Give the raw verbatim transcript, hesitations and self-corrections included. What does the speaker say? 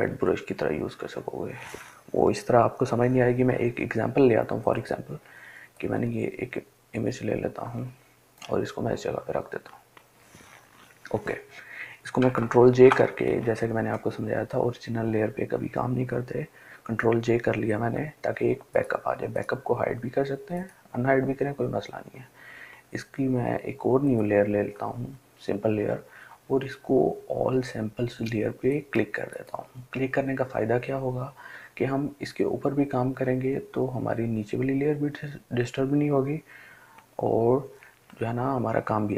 Red brush की तरह use कर सकोगे। वो इस तरह आपको समझ नहीं आएगी। मैं एक एग्जांपल ले आता हूँ। फॉर एग्जांपल कि मैंने ये एक इमेज ले लेता हूँ और इसको मैं इस जगह पे रख देता हूँ। ओके, इसको मैं कंट्रोल जे करके, जैसे कि मैंने आपको समझाया था ओरिजिनल लेयर पे कभी काम नहीं करते, कंट्रोल जे कर लिया मैंने ताकि एक बैकअप आ जाए। बैकअप को हाइड भी कर सकते हैं, अनहाइड भी करें, कोई मसला नहीं है। इसकी मैं एक और न्यू लेयर ले लेता हूँ, सिंपल लेयर, और इसको ऑल सैम्पल्स लेयर पे क्लिक कर देता हूँ। क्लिक करने का फ़ायदा क्या होगा कि हम इसके ऊपर भी काम करेंगे तो हमारी नीचे वाली लेयर भी डिस्टर्ब नहीं होगी और जो है ना हमारा काम भी